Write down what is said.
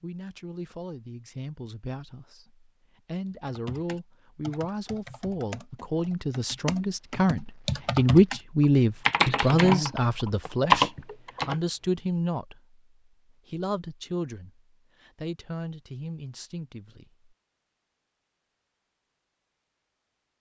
we naturally follow the examples about us, and as a rule, we rise or fall according to the strongest current in which we live. His brothers after the flesh understood him not. He loved children. They turned to him instinctively.